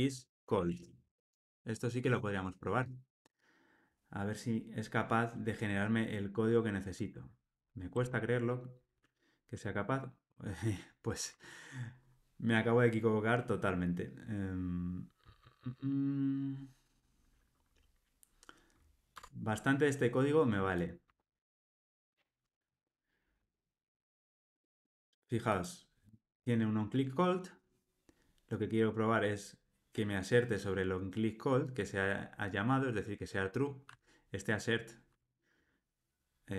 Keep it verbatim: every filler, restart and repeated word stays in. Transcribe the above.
is called. Esto sí que lo podríamos probar. A ver si es capaz de generarme el código que necesito. Me cuesta creerlo que sea capaz. Pues me acabo de equivocar totalmente. Bastante de este código me vale. Fijaos, tiene un onClick called. Lo que quiero probar es que me aserte sobre el onClick called, que sea ha llamado, es decir, que sea true. Este assert eh,